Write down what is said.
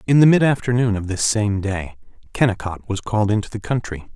In the mid-afternoon of this same day, Kennicott was called into the country